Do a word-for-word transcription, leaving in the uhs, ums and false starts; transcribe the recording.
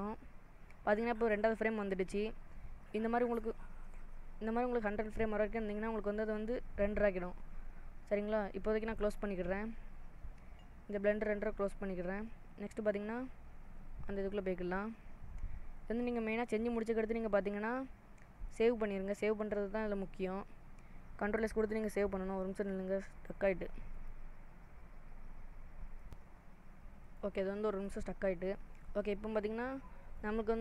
பார்த்தீங்கன்னா இப்போ ரெண்டாவது ஃப்ரேம் வந்துடுச்சு. இந்த மாதிரி உங்களுக்கு இந்த மாதிரி உங்களுக்கு ஹண்ட்ரட் ஃப்ரேம் வர வரைக்கும் இருந்தீங்கன்னா உங்களுக்கு வந்து அது வந்து ரெண்டர் ஆகிடும். சரிங்களா, இப்போதைக்கு நான் க்ளோஸ் பண்ணிக்கிறேன். இந்த பிளெண்டர் ரெண்டரை க்ளோஸ் பண்ணிக்கிறேன். நெக்ஸ்ட்டு பார்த்தீங்கன்னா அந்த இதுக்குள்ளே போய்க்கலாம். இது வந்து நீங்கள் மெயினாக செஞ்சு முடிச்சக்கடுத்து நீங்கள் பார்த்தீங்கன்னா சேவ் பண்ணிடுங்க. சேவ் பண்ணுறது தான் இதில் முக்கியம். கண்ட்ரோலர்ஸ் கொடுத்து நீங்கள் சேவ் பண்ணணும். ஒரு நிமிஷம் இல்லைங்க, ஸ்டக் ஆகிட்டு. ஓகே, இது வந்து ஒரு நிமிஷம் ஸ்டக் ஆகிட்டு. ஓகே, இப்போ பார்த்தீங்கன்னா நமக்கு வந்து